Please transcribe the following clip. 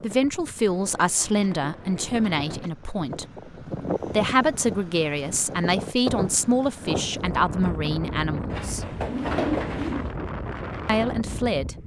The ventral fills are slender and terminate in a point. Their habits are gregarious and they feed on smaller fish and other marine animals. Failed and fled.